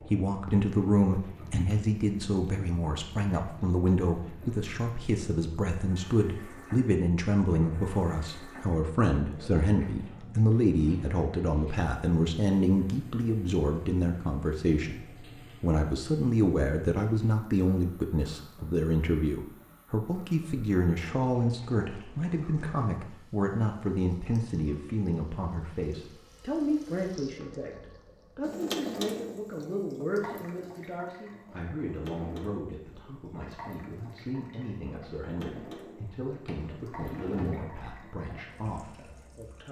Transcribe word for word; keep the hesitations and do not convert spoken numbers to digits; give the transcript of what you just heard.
He walked into the room, and as he did so, Barrymore sprang up from the window with a sharp hiss of his breath and stood, livid and trembling, before us. Our friend, Sir Henry, and the lady had halted on the path and were standing deeply absorbed in their conversation, when I was suddenly aware that I was not the only witness of their interview. Her bulky figure in a shawl and skirt might have been comic, were it not for the intensity of feeling upon her face. "Tell me frankly," she begged, "doesn't this make it look a little worse for Mister Darcy?" I hurried along the road at the top of my speed without seeing anything of Sir Henry, until I came to the point where the moor path branched off.